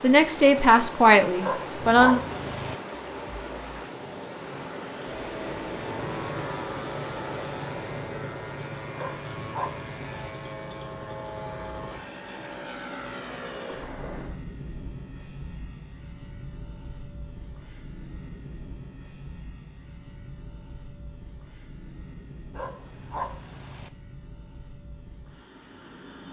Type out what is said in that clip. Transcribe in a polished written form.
The next day passed quietly, but